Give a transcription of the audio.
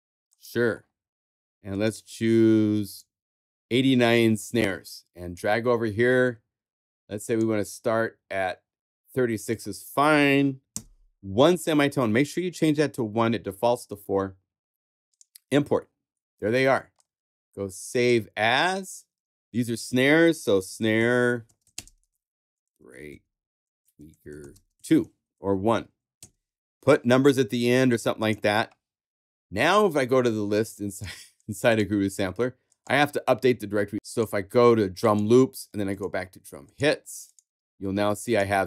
Sure. And let's choose 89 snares and drag over here. Let's say we want to start at 36 is fine. 1 semitone. Make sure you change that to 1. It defaults to 4. Import. There they are. Go save as. These are snares. So snare, break, tweaker 2 or 1. Put numbers at the end or something like that. Now, if I go to the list inside of Guru Sampler, I have to update the directory. So if I go to drum loops and then I go back to drum hits, you'll now see I have